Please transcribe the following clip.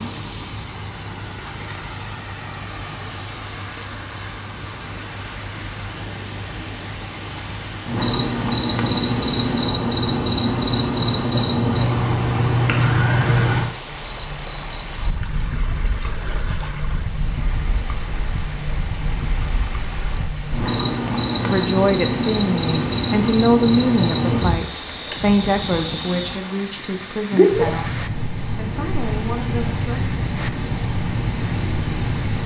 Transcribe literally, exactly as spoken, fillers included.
Overjoyed at seeing me, and to know the meaning of the pipe, faint echoes of which had reached his prison cell. And finally one of them addressed me.